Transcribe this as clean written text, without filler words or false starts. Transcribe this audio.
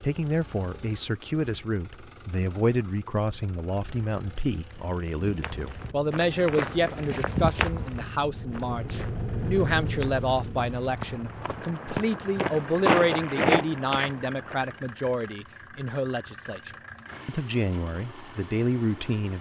Taking therefore a circuitous route, they avoided recrossing the lofty mountain peak already alluded to. While the measure was yet under discussion in the House in March, New Hampshire led off by an election, completely obliterating the 89 Democratic majority in her legislature. On the 10th of January, the daily routine of